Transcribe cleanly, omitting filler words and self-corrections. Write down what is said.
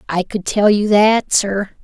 I could tell you that, sir.